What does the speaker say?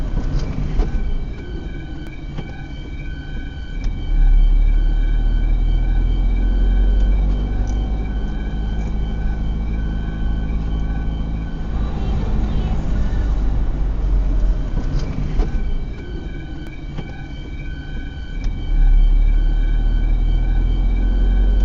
(no speech)